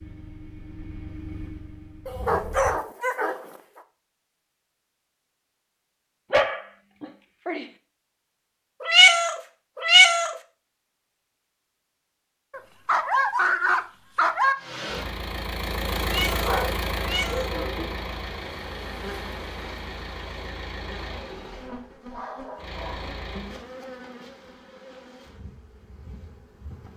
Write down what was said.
Pretty.